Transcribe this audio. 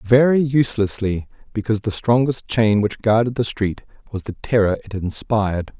very uselessly, because the strongest chain which guarded the street was the terror it inspired.